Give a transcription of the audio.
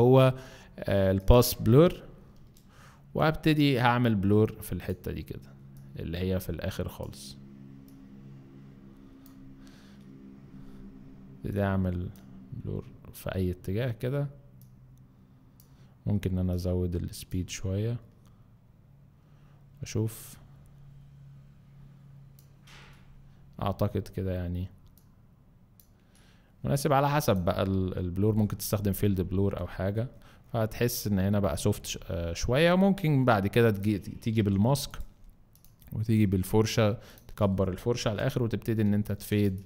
هو الباس بلور، وهبتدي هعمل بلور في الحتة دي كده اللي هي في الاخر خالص. ابتدي اعمل بلور في اي اتجاه كده. ممكن ان انا ازود السبيد شوية اشوف. اعتقد كده يعني مناسب، على حسب بقى البلور. ممكن تستخدم فيلد بلور او حاجة، فهتحس ان هنا بقى سوفت شوية. وممكن بعد كده تيجي بالماسك وتيجي بالفرشة، تكبر الفرشة على الاخر وتبتدي ان انت تفيد